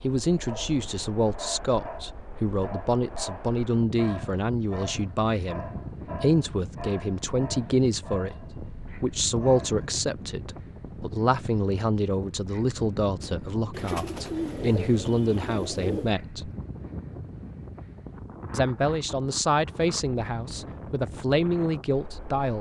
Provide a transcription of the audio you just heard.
He was introduced to Sir Walter Scott, who wrote the Bonnets of Bonnie Dundee for an annual issued by him. Ainsworth gave him 20 guineas for it, which Sir Walter accepted, but laughingly handed over to the little daughter of Lockhart, in whose London house they had met. It was embellished on the side facing the house with a flamingly gilt dial.